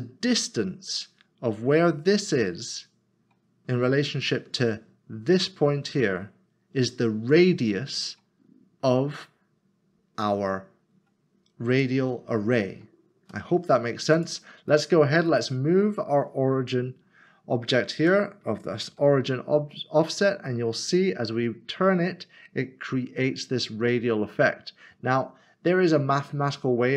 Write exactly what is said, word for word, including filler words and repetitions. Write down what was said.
distance of where this is in relationship to this point here is the radius of our radial array. I hope that makes sense. Let's go ahead, let's move our origin object here of this origin ob offset, and you'll see as we turn it, it creates this radial effect. Now, there is a mathematical way